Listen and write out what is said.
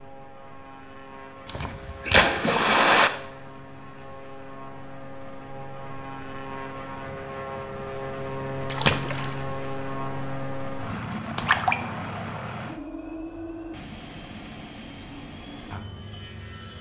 (no speech)